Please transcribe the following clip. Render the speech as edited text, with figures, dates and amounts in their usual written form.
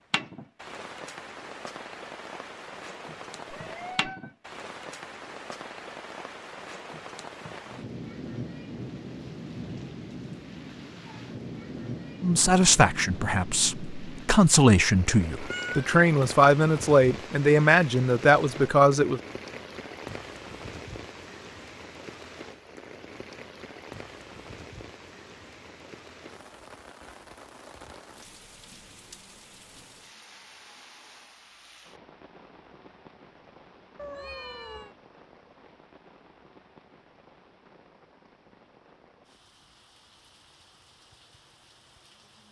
Satisfaction, perhaps. Consolation to you. The train was 5 minutes late, and they imagined that that was because it was...